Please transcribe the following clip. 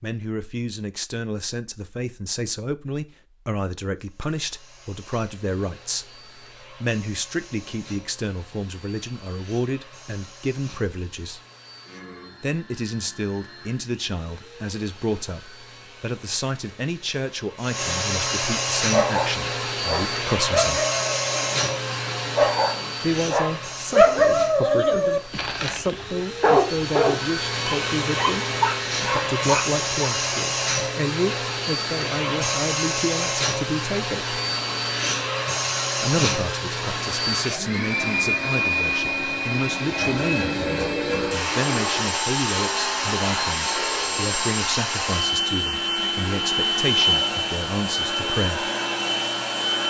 Men who refuse an external assent to the faith and say so openly are either directly punished or deprived of their rights. Men who strictly keep the external forms of religion are rewarded and given privileges. Then it is instilled into the child, as it is brought up, that at the sight of any church or icon he must repeat the same action, i.e. cross himself. There was something as though they would wish to take me with them, but did not like to ask for it, and looked as though I were hardly to ask to be taken. Another part of its practice consists in the maintenance of idol worship, in the most literal meaning of the word, and the veneration of holy relics and of icons, the offering of sacrifices to them, and the expectation of their answers to prayer.